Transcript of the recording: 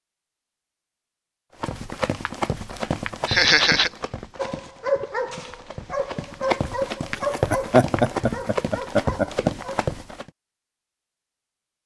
(no speech)